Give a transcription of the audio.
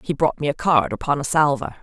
He brought me a card upon a salver.